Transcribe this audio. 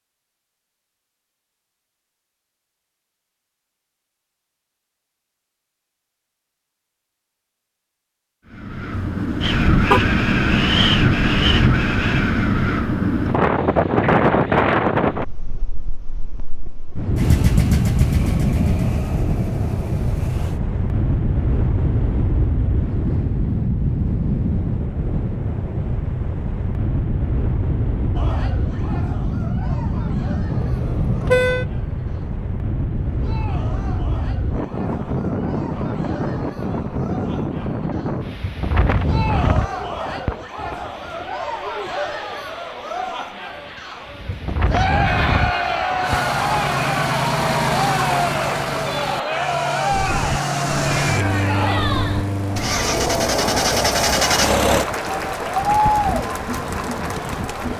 (no speech)